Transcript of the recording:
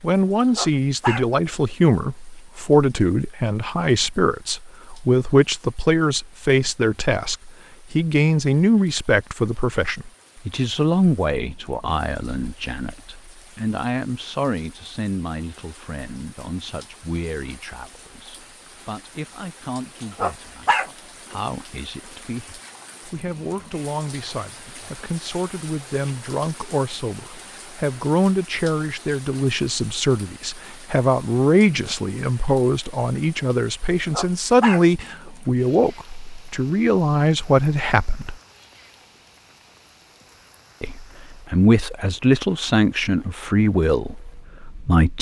When one sees the delightful humor, fortitude, and high spirits with which the players face their task, he gains a new respect for the profession. It is a long way to Ireland, Janet, and I am sorry to send my little friend on such weary travels. But if I can't do better, how is it to be? We have worked along beside them, have consorted with them drunk or sober, have grown to cherish their delicious absurdities, have outrageously imposed on each other's patience, and suddenly we awoke to realize what had happened. And with as little sanction of free will, my